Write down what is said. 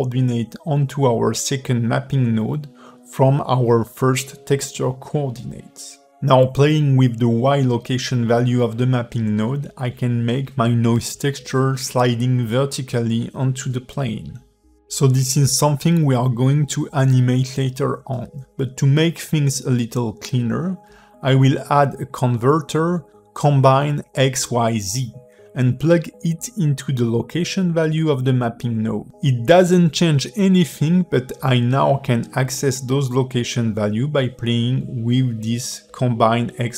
coordinate onto our second mapping node from our first texture coordinates. Now, playing with the Y location value of the mapping node, I can make my noise texture sliding vertically onto the plane. So this is something we are going to animate later on. But to make things a little cleaner, I will add a converter combine XYZ and plug it into the location value of the mapping node. It doesn't change anything, but I now can access those location values by playing with this combine XYZ.